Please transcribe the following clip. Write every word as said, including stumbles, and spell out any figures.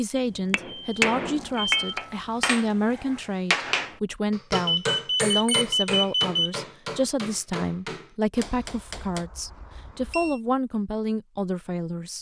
His agent had largely trusted a house in the American trade, which went down, along with several others, just at this time, like a pack of cards, the fall of one compelling other failures.